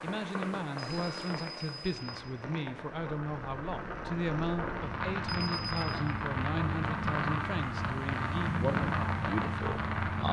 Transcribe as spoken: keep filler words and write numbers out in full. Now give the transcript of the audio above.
Imagine a man who has transacted business with me for I don't know how long, to the amount of eight hundred thousand or nine hundred thousand francs during the year. What a beautiful